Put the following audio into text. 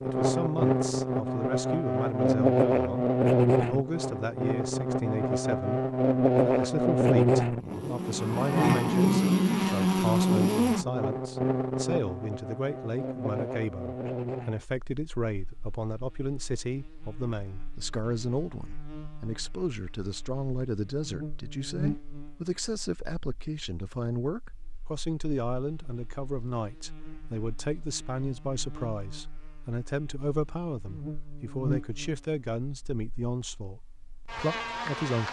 It was some months after the rescue of Mademoiselle Villon, in August of that year 1687, that this little fleet, after some minor adventures, both parsimony and silence, sailed into the great lake of Maracaibo, and effected its raid upon that opulent city of the Main. The scar is an old one. An exposure to the strong light of the desert, did you say? With excessive application to fine work? Crossing to the island under cover of night, they would take the Spaniards by surprise, and attempt to overpower them before they could shift their guns to meet the onslaught. Pluck at his uncle.